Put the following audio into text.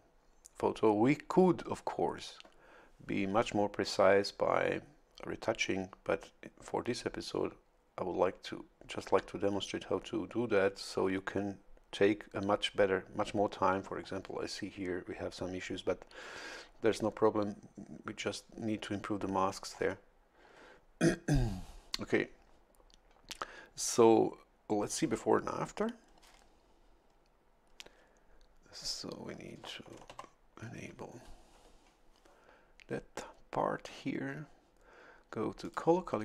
photo. We could, of course, be much more precise by retouching, but for this episode I would like to demonstrate how to do that, so you can take a much more time. For example, I see here we have some issues, but there's no problem. We just need to improve the masks there. Okay, so let's see before and after. So we need to enable that part here. Go to color